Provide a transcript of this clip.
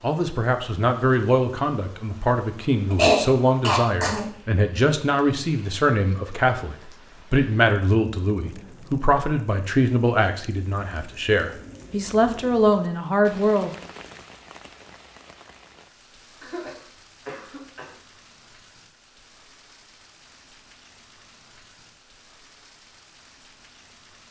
All this perhaps was not very loyal conduct on the part of a king who had so long desired, and had just now received the surname of Catholic, but it mattered little to Louis, who profited by treasonable acts he did not have to share. He's left her alone in a hard world.